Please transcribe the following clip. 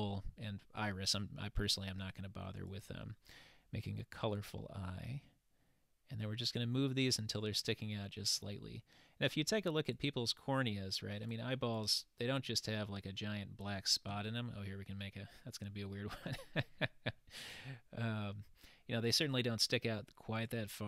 and iris. I personally am not going to bother with making a colorful eye. And then we're just going to move these until they're sticking out just slightly. And if you take a look at people's corneas, right, I mean, eyeballs, they don't just have like a giant black spot in them. Oh, here we can make that's going to be a weird one. You know, they certainly don't stick out quite that far.